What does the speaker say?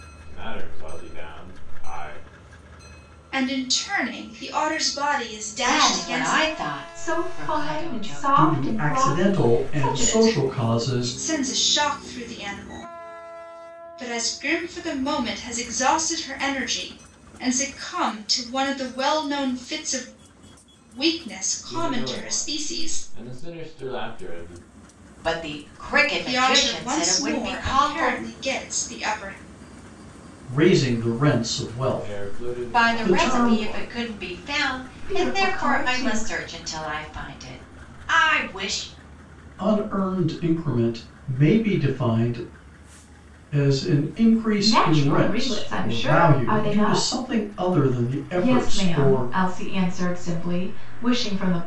Matters while you down. Aye. And in turning, the otter's body is dashed against. That's what I thought. So fine and soft and accidental and social causes sends a shock through the animal. But as Grim for the moment has exhausted her energy and succumbed to one of the well-known fits of weakness common to her species. And the sinister laughter of the... But the cricket magician said it wouldn't be apparently gets the upper hand. Raising the rents of wealth. By the recipe if it couldn't be found, and therefore I must search until I find it. I wish... Unearned increment may be defined as an increase in rents or value due to something other than the efforts for... Yes, ma'am, Elsie answered simply, wishing from the